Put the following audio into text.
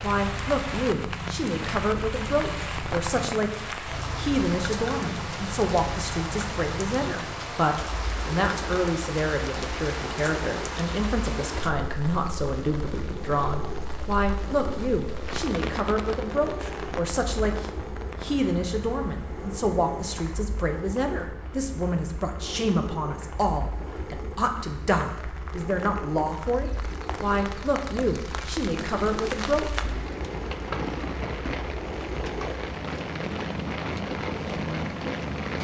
Why, look you, she may cover it with a rope, or such like heathenish adornment, and so walk the streets as brave as ever. But in that early severity of the Puritan character, an inference of this kind could not so indubitably be drawn. Why, look you, she may cover it with a brooch, or such like heathenish adornment, and so walk the streets as brave as ever. This woman has brought shame upon us all, and ought to die. Is there not law for it? Why, look you, she may cover it with a brooch.